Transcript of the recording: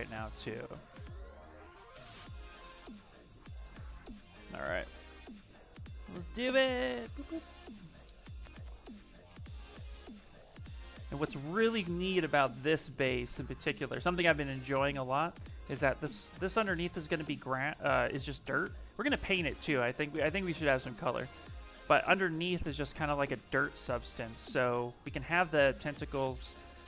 right now too. All right, let's do it. And what's really neat about this base in particular, something I've been enjoying a lot, is that this underneath is going to be is just dirt. We're going to paint it too. I think we should have some color. But underneath is just kind of like a dirt substance, so we can have the tentacles